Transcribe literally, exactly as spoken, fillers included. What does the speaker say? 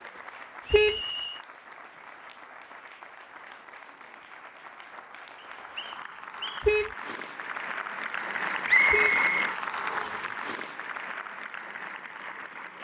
(no speech)